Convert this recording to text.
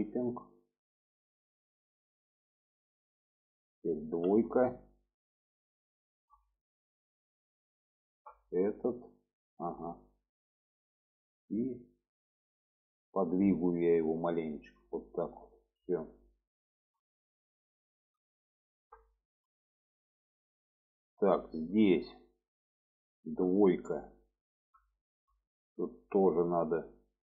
Тейпинг. Теперь двойка. Этот. Ага. И подвигаю я его маленечко. Вот так вот. Все. Так, здесь двойка. Тут тоже надо